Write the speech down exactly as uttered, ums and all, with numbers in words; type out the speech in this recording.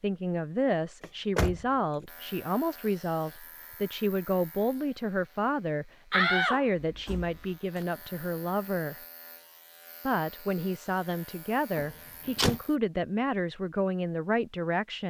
Thinking of this, she resolved, she almost resolved, that she would go boldly to her father and desire that she might be given up to her lover. But when he saw them together, he concluded that matters were going in the right direction.